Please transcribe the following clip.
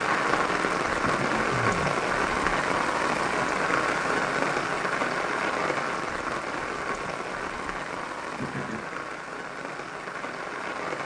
(no speech)